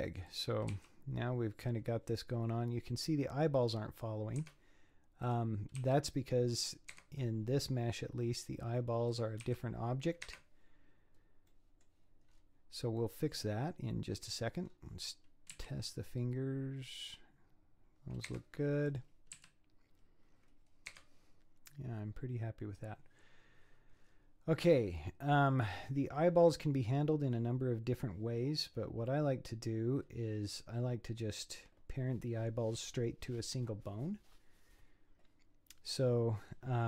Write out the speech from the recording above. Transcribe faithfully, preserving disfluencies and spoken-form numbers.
So now we've kind of got this going on. You can see the eyeballs aren't following. Um, that's because in this mesh at least the eyeballs are a different object. So we'll fix that in just a second. Let's test the fingers. Those look good. Yeah, I'm pretty happy with that. Okay, um, the eyeballs can be handled in a number of different ways, but what I like to do is I like to just parent the eyeballs straight to a single bone. So uh,